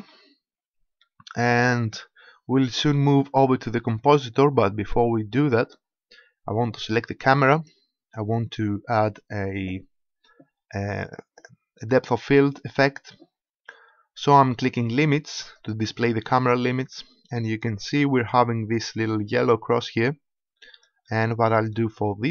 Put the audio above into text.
and we'll soon move over to the compositor. But before we do that, I want to select the camera. I want to add a depth of field effect. So I'm clicking limits to display the camera limits, and you can see we're having this little yellow cross here. And what I'll do for this